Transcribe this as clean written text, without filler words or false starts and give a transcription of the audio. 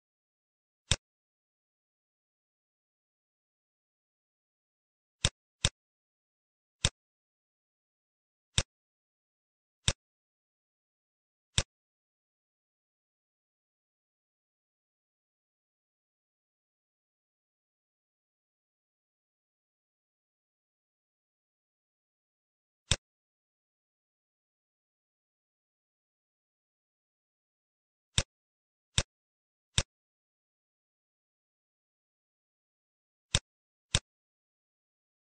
(no speech)